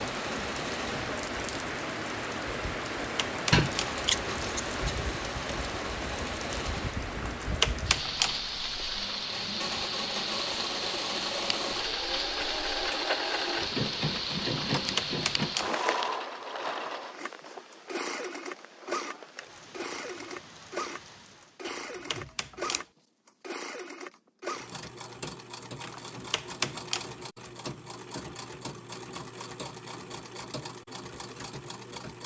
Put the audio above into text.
(no speech)